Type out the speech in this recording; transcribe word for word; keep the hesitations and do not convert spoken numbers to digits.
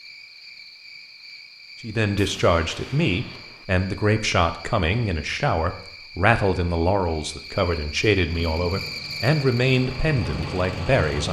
She then discharged at me, and the grape shot coming in a shower rattled in the laurels that covered and shaded me all over, and remained pendant like berries